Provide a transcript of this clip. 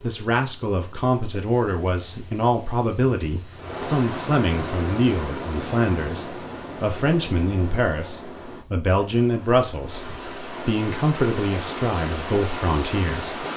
This rascal of composite order was, in all probability, some Fleming from Lille in Flanders, a Frenchman in Paris, a Belgian at Brussels, being comfortably astride of both frontiers.